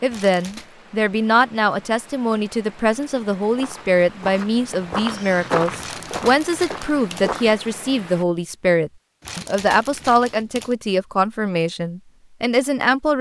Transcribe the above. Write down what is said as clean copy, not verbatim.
If then there be not now a testimony to the presence of the Holy Spirit by means of these miracles, whence is it proved that he has received the Holy Spirit? Of the apostolic antiquity of confirmation, and is an ample